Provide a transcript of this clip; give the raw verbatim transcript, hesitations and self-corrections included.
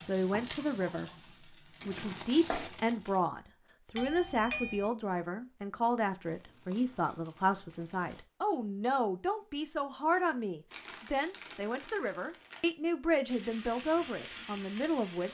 So he went to the river, which was deep and broad, threw in the sack with the old driver, and called after it, for he thought Little Klaus was inside. "Oh no, don't be so hard on me." Then they went to the river. A great new bridge had been built over it, on the middle of which